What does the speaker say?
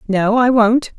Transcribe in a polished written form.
No, I won't.